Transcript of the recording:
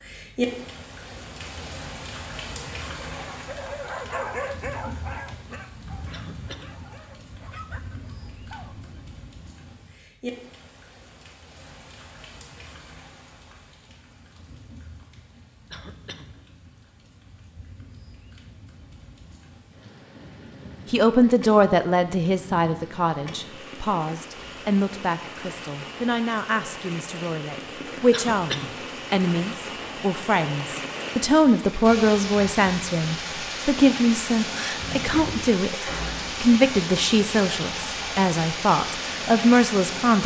Yeah. Yeah. He opened the door that led to his side of the cottage, paused, and looked back at Cristel. "Then I now ask you, Mr. Roylake, which are we, enemies or friends?" The tone of the poor girl's voice answering, "Forgive me, sir, I can't do it," convicted the she-socialist, as I thought, of merciless conduct